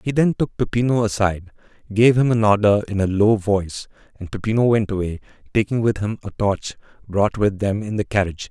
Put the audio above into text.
He then took Peppino aside, gave him an order in a low voice, and Peppino went away, taking with him a torch brought with them in the carriage.